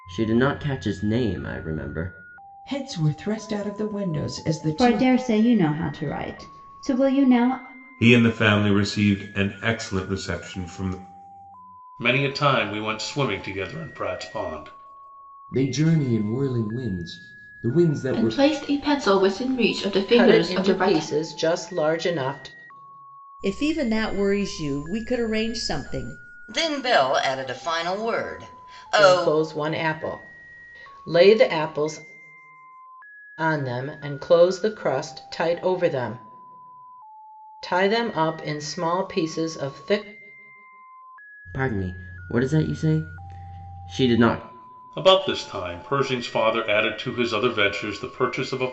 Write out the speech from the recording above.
She did not catch his name, I remember. Heads were thrust out of the windows as the two... For I dare say you know how to write. So will you now... He and the family received an excellent reception from the... Many a time we went swimming together in Pratt's Pond. They journey in whirling winds, the winds that and placed a pencil within reach of the fingers of the right... pieces just large enough to... If even that worries you, we could arrange something. Then Belle added a final word. Close one apple. Lay the apples on them and close the crust tight over them. Tie them up in small pieces of thick... Pardon me, what is that you say? She did not... About this time, Pershing's father added to his other ventures the purchase of a